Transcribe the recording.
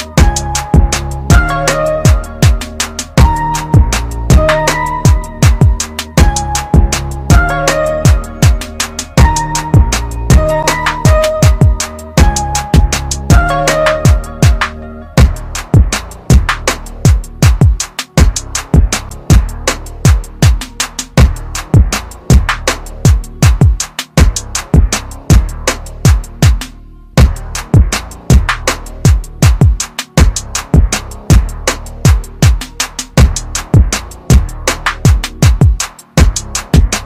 (no speech)